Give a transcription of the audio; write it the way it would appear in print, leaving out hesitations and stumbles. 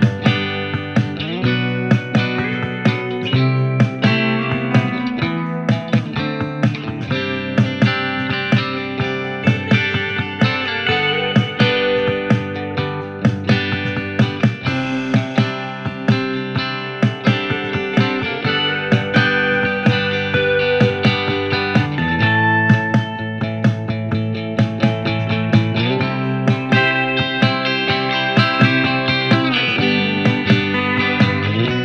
(no speech)